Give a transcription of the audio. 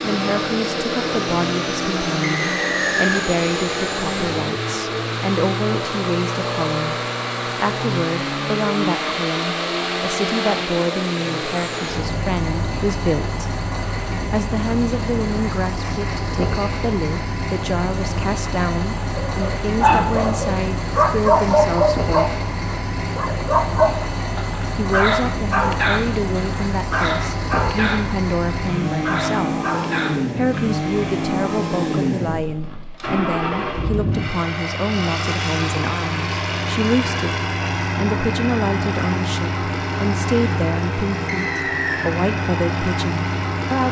Then Hercules took up the body of his companion, and he buried it with proper rites, and over it he raised a column. Afterward, around that column, a city that bore the name of Heracles' friend was built. As the hands of the women grasped it to take off the lid, the jar was cast down, and the things that were inside spilled themselves forth. He rose up and hurried away from that place, leaving Pandora praying by herself. Heracles viewed the terrible bulk of the lion, and then he looked upon his own knotted hands and arms. She loosed it, and the pigeon alighted on the ship, and stayed there on pink feet, a white-feathered pigeon.